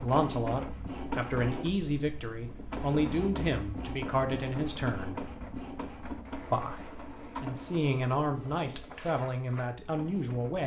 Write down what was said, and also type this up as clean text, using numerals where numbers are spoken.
Launcelot, after an easy victory, only doomed him to be carded in his turn. 5. And seeing an armed knight traveling in that unusual way,